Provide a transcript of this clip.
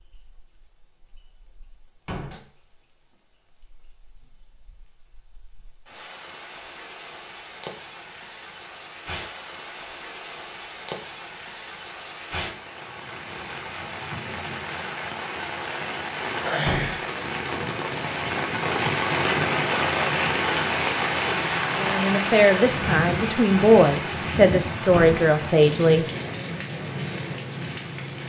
Affair of this kind between boys, said the Story Girl sagely.